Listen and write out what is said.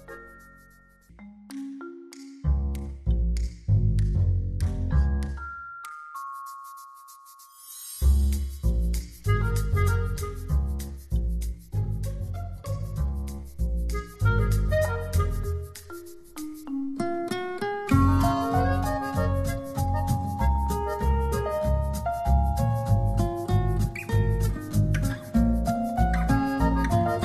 (no speech)